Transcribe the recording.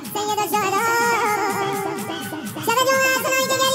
(no speech)